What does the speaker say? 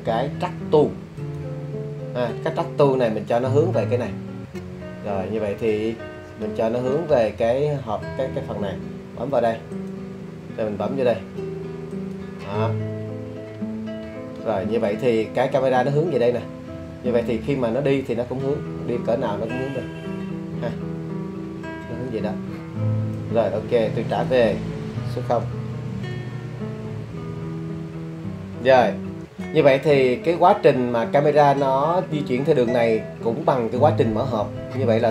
cái trắc tu. Cái trắc tu này mình cho nó hướng về cái này. Rồi như vậy thì mình cho nó hướng về cái hộp cái phần này, bấm vào đây, rồi mình bấm vô đây. Đó. Rồi như vậy thì cái camera nó hướng về đây nè. Như vậy thì khi mà nó đi thì nó cũng hướng, đi cỡ nào nó cũng hướng về. Nó hướng về đó. Rồi ok, tôi trả về số 0. Rồi như vậy thì cái quá trình mà camera nó di chuyển theo đường này cũng bằng cái quá trình mở hộp. Như vậy là